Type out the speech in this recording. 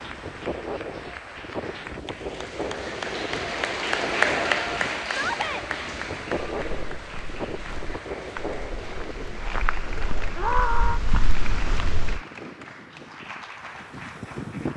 (no speech)